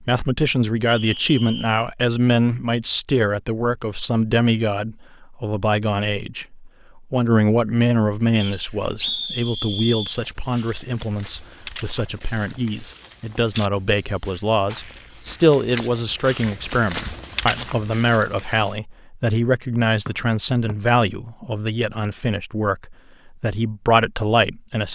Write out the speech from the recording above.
Mathematicians regard the achievement now as men might stare at the work of some demigod of a bygone age, wondering what manner of man this was, able to wield such ponderous implements with such apparent ease. It does not obey Kepler's laws. Still, it was a striking experiment, part of the merit of Halley, that he recognized the transcendent value of the yet unfinished work, that he brought it to light, and